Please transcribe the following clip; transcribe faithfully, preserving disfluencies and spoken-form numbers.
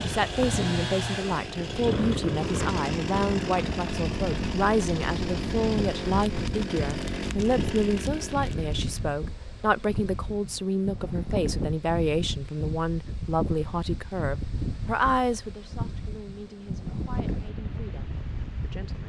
He sat facing in the face of the light, her full beauty met his eye, her round white flaxel throat rising out of her full yet lithe figure, her lips moving so slightly as she spoke, not breaking the cold, serene look of her face with any variation from the one lovely, haughty curve, her eyes with their soft gloom meeting his in quiet maiden freedom, for gentleman.